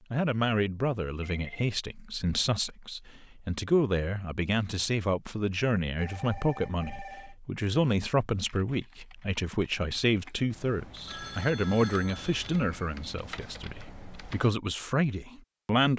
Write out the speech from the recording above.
I had a married brother living at Hastings, in Sussex, and to go there I began to save up for the journey out of my pocket money, which was only 3d. per week, out of which I saved 2/3. I heard him ordering a fish dinner for himself yesterday, because it was Friday. Land